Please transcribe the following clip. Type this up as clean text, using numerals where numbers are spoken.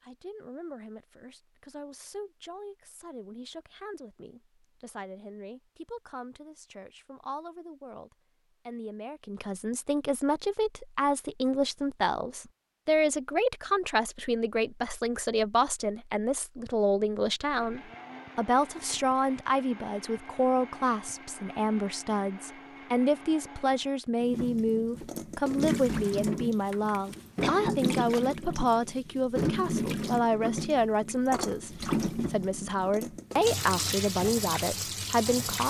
I didn't remember him at first because I was so jolly excited when he shook hands with me, decided Henry. People come to this church from all over the world, and the American cousins think as much of it as the English themselves. There is a great contrast between the great bustling city of Boston and this little old English town. A belt of straw and ivy buds with coral clasps and amber studs. And if these pleasures may thee move, come live with me and be my love. I think I will let Papa take you over the castle while I rest here and write some letters, said Mrs. Howard. The day after the bunny rabbit had been caught